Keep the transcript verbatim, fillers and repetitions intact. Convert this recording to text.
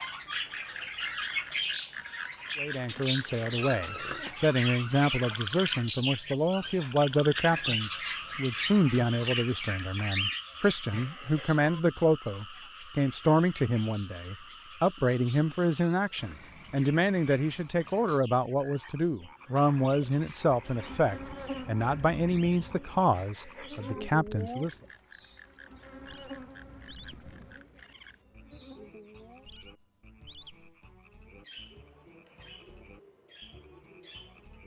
Weighed anchor and sailed away, setting an example of desertion from which the loyalty of Blood's other captains would soon be unable to restrain their men. Christian, who commanded the Clotho, came storming to him one day, upbraiding him for his inaction, and demanding that he should take order about what was to do. Rum was in itself an effect, and not by any means the cause, of the captain's listlessness.